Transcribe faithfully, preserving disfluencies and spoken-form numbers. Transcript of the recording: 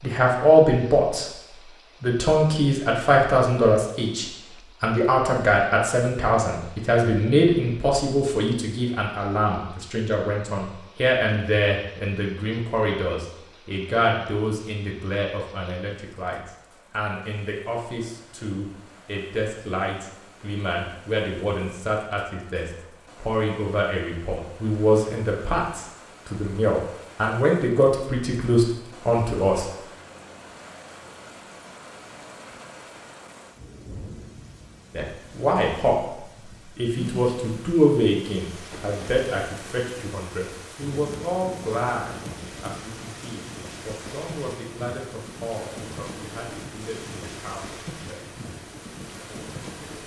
They have all been bought. The turnkeys at five thousand dollars each and the outer guard at seven thousand dollars. It has been made impossible for you to give an alarm, the stranger went on. Here and there in the grim corridors, a guard dozed in the glare of an electric light, and in the office too, a desk light glimmered where the warden sat at his desk, poring over a report. We was in the path to the mill, and when they got pretty close onto us, then why hop? If it was to do over again, I bet I could fetch two hundred. We was all glad, as you could see, but John was the gladdest of all because we had to do it in the town.